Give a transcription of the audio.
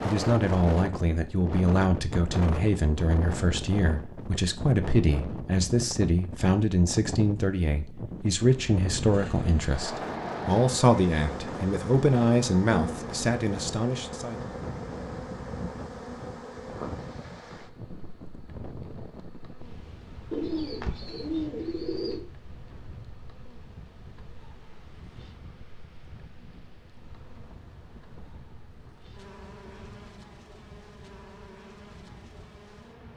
It is not at all likely that you will be allowed to go to New Haven during your first year, which is quite a pity, as this city, founded in 1638, is rich in historical interest. All saw the act, and with open eyes and mouth sat in astonished silence.